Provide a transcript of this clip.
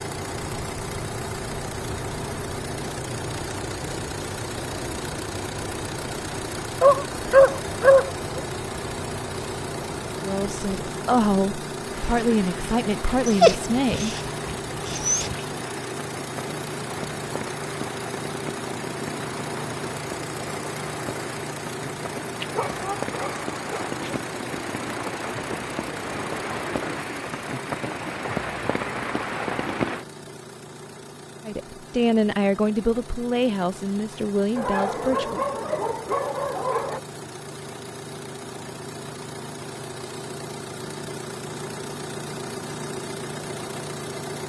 Rose said, "Oh," partly in excitement, partly in dismay. Dan and I are going to build a playhouse in Mr. William Bell's birchwood.